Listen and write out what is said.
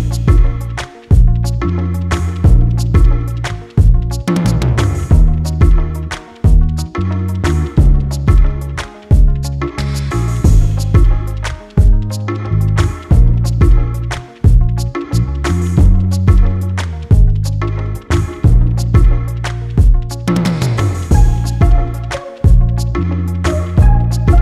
(no speech)